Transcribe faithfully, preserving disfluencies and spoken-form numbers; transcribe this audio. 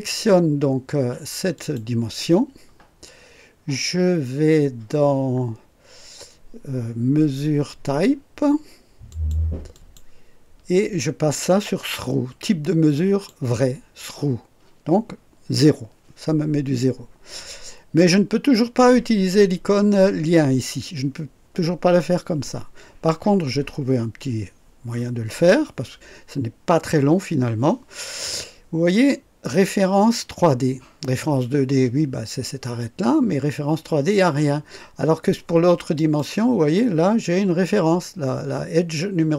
Je sélectionne donc euh, cette dimension. Je vais dans euh, mesure type et je passe ça sur through, type de mesure vrai, through, donc zéro, ça me met du zéro. Mais je ne peux toujours pas utiliser l'icône lien ici, je ne peux toujours pas le faire comme ça. Par contre, j'ai trouvé un petit moyen de le faire, parce que ce n'est pas très long finalement. Vous voyez, référence trois D. Référence deux D, oui, bah, c'est cette arête-là, mais référence trois D, il n'y a rien. Alors que pour l'autre dimension, vous voyez, là, j'ai une référence, la, la edge numéro